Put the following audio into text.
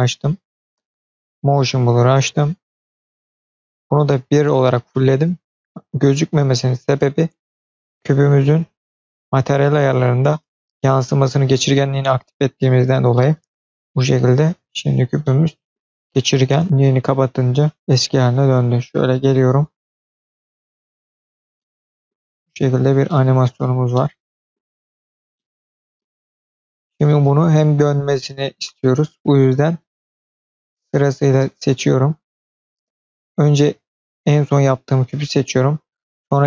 açtım. Motion Blur'u açtım. Bunu da 1 olarak fullledim. Gözükmemesinin sebebi küpümüzün materyal ayarlarında yansımasını, geçirgenliğini aktif ettiğimizden dolayı bu şekilde. Şimdi küpümüz geçirgenliğini kapatınca eski haline döndü. Şöyle geliyorum. Bu şekilde bir animasyonumuz var. Şimdi bunu hem dönmesini istiyoruz. Bu yüzden sırasıyla seçiyorum. Önce en son yaptığım küpü seçiyorum. Sonra